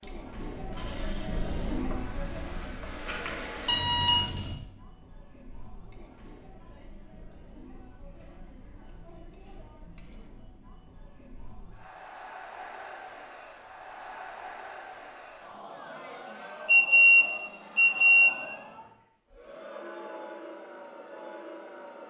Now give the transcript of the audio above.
(no speech)